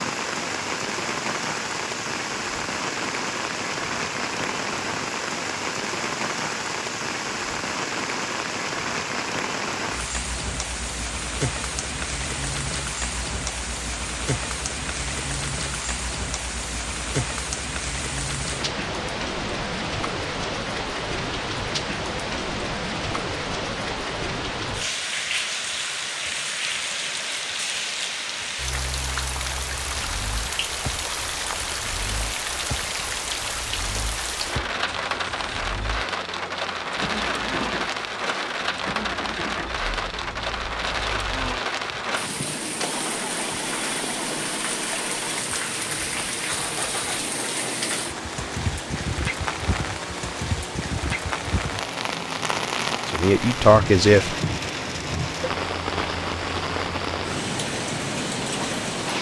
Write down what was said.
You talk as if